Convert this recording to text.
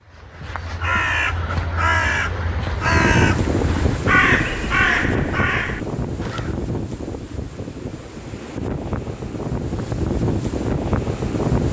(no speech)